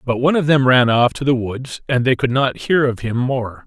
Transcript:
But one of them ran off to the woods, and they could not hear of him more.